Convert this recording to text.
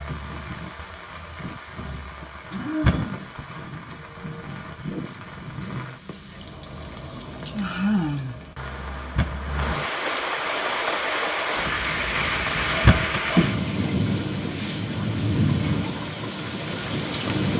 (no speech)